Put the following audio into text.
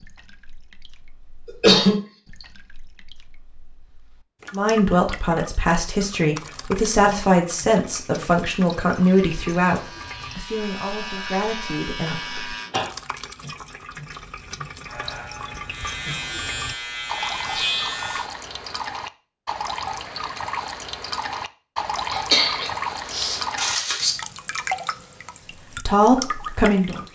Mine dwelt upon its past history with a satisfied sense of functional continuity throughout, a feeling almost of gratitude and tall, come indoors.